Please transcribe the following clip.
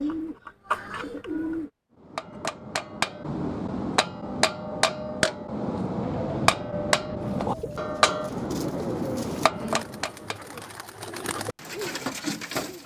(no speech)